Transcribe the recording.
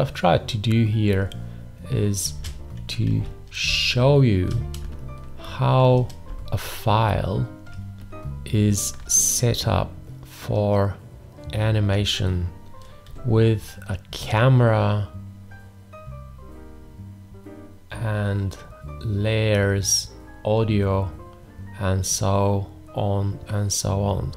I've tried to do here is to show you how a file is set up for animation with a camera and layers, audio, and so on and so on.